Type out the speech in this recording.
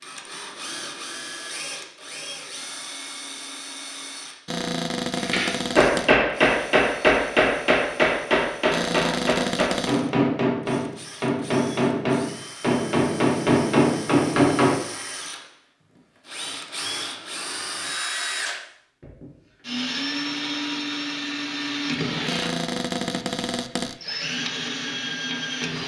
(no speech)